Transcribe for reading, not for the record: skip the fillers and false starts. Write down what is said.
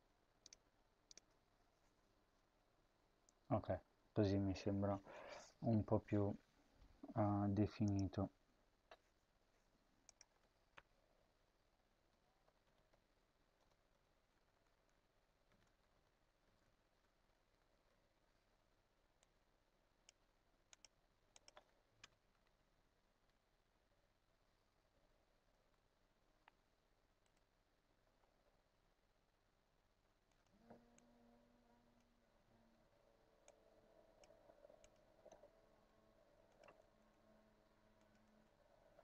Ok, così mi sembra un po' più definito.